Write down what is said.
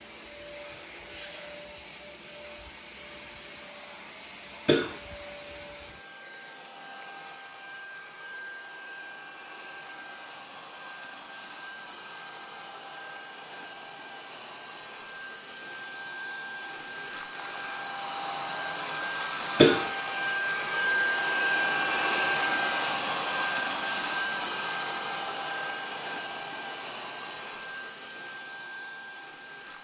(no speech)